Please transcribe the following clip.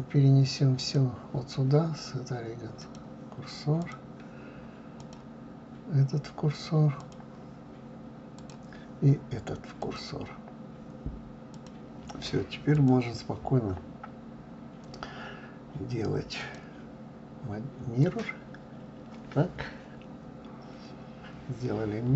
Перенесем все вот сюда, сюда идет курсор, этот в курсор и этот в курсор. Все, теперь можно спокойно делать mirror. Так, сделали